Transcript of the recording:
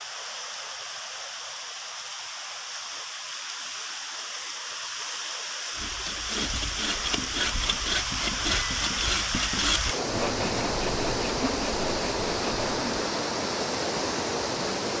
(no speech)